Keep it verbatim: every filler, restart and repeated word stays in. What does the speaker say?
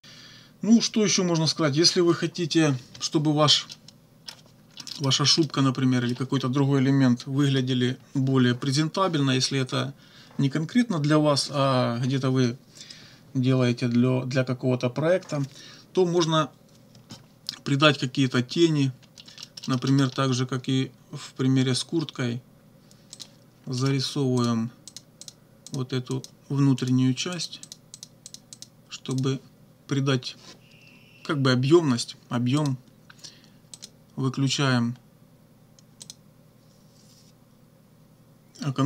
Ну, что еще можно сказать? Если вы хотите, чтобы ваш, ваша шубка, например, или какой-то другой элемент выглядели более презентабельно, если это не конкретно для вас, а где-то вы делаете для, для какого-то проекта, то можно придать какие-то тени, например, так же, как и в примере с курткой. Зарисовываем вот эту внутреннюю часть, чтобы придать как бы объемность, объем. Выключаем